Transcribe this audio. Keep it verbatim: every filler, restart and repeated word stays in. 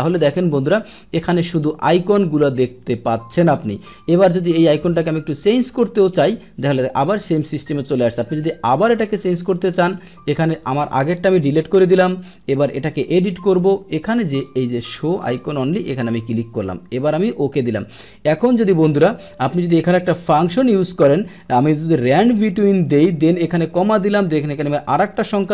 তাহলে দেখেন বন্ধুরা এখানে শুধু আইকনগুলো দেখতে পাচ্ছেন আপনি। এবার যদি এই আইকনটাকে আমি একটু চেঞ্জ করতেও চাই তাহলে আবার সেম সিস্টেমে চলে আসছে। আপনি যদি আবার এটাকে চেঞ্জ করতে চান এখানে আমার আগেরটা আমি ডিলিট করে দিলাম, এবার এটাকে এডিট করব, এখানে যে এই যে শো আইকন অনলি এখানে আমি ক্লিক করলাম, এবার আমি ওকে দিলাম। এখন যদি বন্ধুরা আপনি যদি এখানে একটা ফাংশন ইউজ করেন, আমি যদি র্যান্ড বিটুইন দেই দেন এখানে কমা দিলাম, দেখেন এখানে আমি আর একটা সংখ্যা